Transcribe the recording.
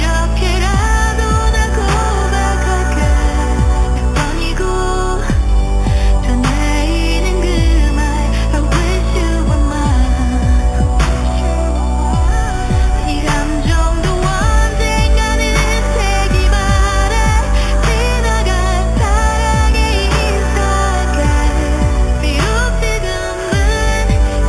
(no speech)